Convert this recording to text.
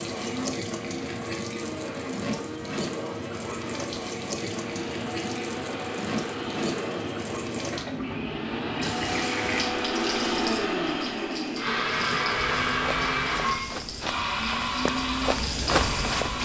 (no speech)